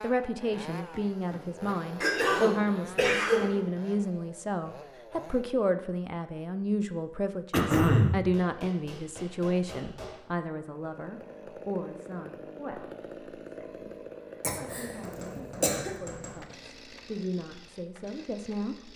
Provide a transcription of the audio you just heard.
The reputation of being out of his mind, though harmlessly, and even amusingly so, had procured for the Abbé unusual privileges. I do not envy his situation, either as a lover or a son. Well, did you not say so just now?